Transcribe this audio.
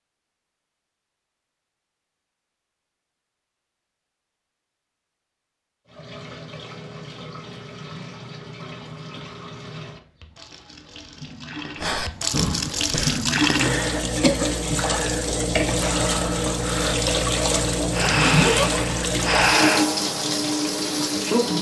(no speech)